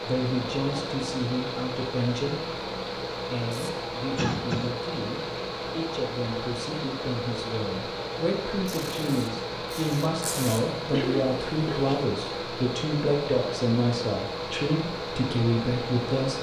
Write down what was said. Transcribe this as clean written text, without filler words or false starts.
They rejoiced to see him out of danger, and reading number 3, each of them proceeded on his way. Great Prince of Jews, you must know that we are 3 brothers, the 2 black dogs and myself, 3 to carry back with us